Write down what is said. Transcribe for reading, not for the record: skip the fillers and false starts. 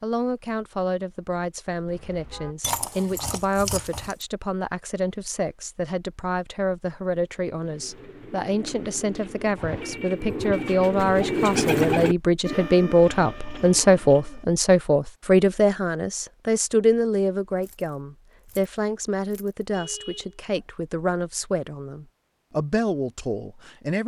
A long account followed of the bride's family connections, in which the biographer touched upon the accident of sex that had deprived her of the hereditary honours. The ancient descent of the Gavericks, with a picture of the old Irish castle where Lady Bridget had been brought up, and so forth, and so forth. Freed of their harness, they stood in the lee of a great gum, their flanks matted with the dust which had caked with the run of sweat on them. A bell will toll, and every